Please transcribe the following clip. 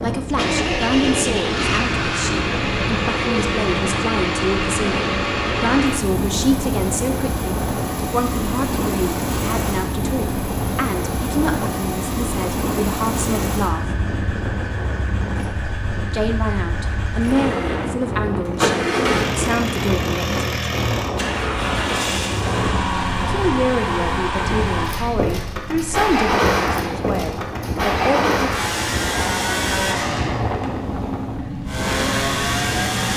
Like a flash, Brandon saw it was out of its sheath, and Buckley's blade was flying toward the ceiling. Brandon's sword was sheathed again so quickly that one could hardly believe he had been out at all, and, picking up Buckley's, he said, with a half-smothered laugh. Jane ran out, and Mary, full of anger and shame, slammed the door and locked it. Curiosity of the Batavian colony threw some difficulties in his way, but everything